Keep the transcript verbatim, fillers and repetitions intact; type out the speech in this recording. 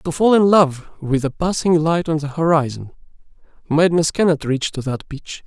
to fall in love with a passing light on the horizon. Madness cannot reach to that pitch.